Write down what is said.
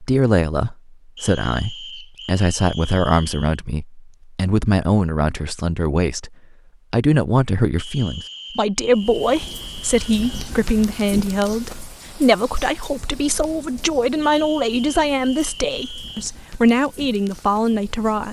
"Dear Layla," said I, as I sat with her arms around me, and with my own around her slender waist, "I do not want to hurt your feelings." "My dear boy," said he, gripping the hand he held, "never could I hope to be so overjoyed in mine old age as I am this day." We're now aiding the fallen knight to rise.